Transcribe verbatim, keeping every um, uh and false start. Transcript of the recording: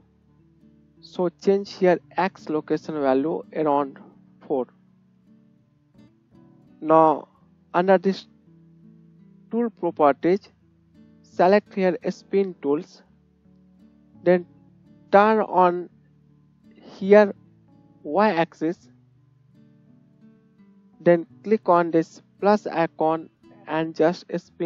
So change here X location value around four. Now under this tool properties, select here spin tools, then turn on here Y axis, then click on this plus icon and just spin